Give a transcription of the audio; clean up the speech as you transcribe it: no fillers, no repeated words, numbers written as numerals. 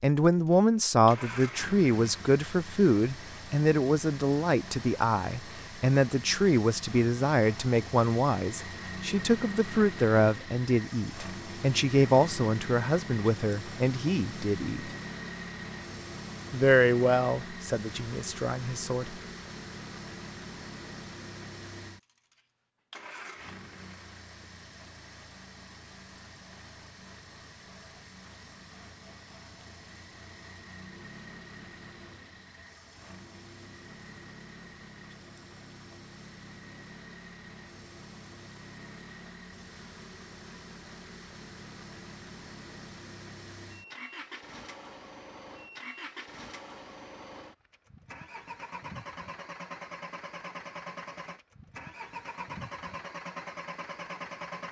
And when the woman saw that the tree was good for food, and that it was a delight to the eye, and that the tree was to be desired to make one wise, she took of the fruit thereof, and did eat. And she gave also unto her husband with her, and he did eat. "Very well," said the genius, drawing his sword.